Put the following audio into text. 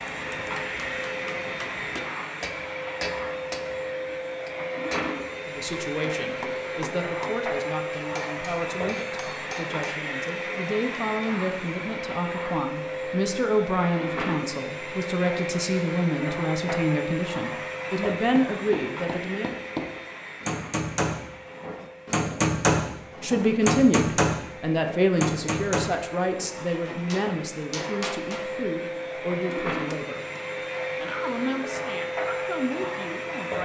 The situation is that the court has not been given power to move it, the judge lamented. The day following their commitment to Occoquan, Mr. O'Brien of counsel was directed to see the women to ascertain their condition. It had been agreed that the demand should be continued, and that failing to secure such rights, they would unanimously refuse to eat food or do prison labor. And I remember saying, I'll come with you,